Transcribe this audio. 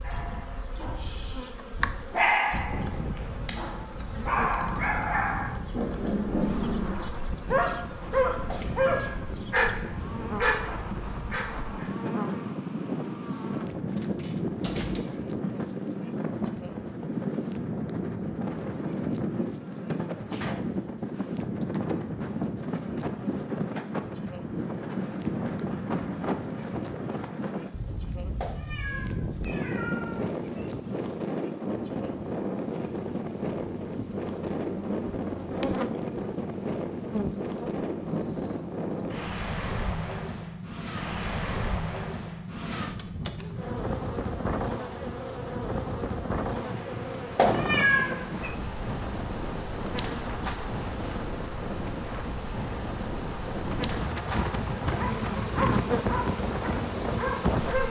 (no speech)